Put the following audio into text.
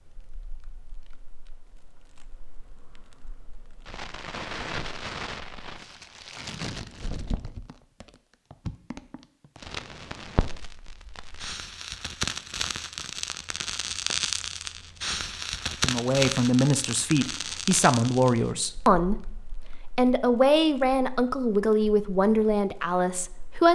Away from the minister's feet, he summoned warriors. On and away ran Uncle Wiggily with Wonderland Alice,